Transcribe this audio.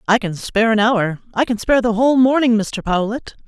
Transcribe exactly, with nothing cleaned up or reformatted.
I can spare an hour. I can spare the whole morning, Mister Powlett.